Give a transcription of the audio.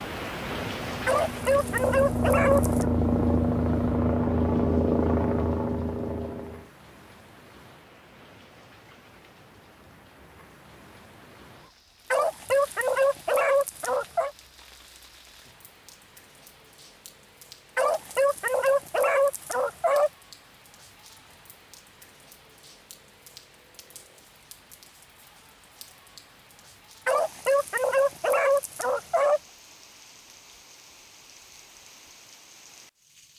(no speech)